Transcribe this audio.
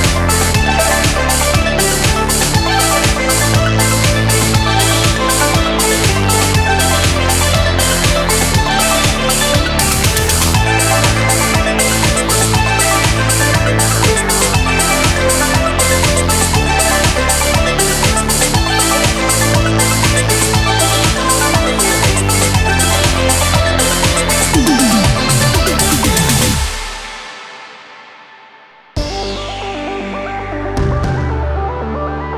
(no speech)